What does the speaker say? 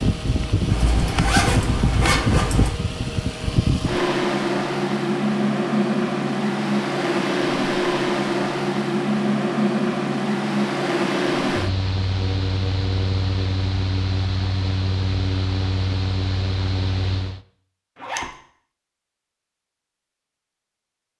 (no speech)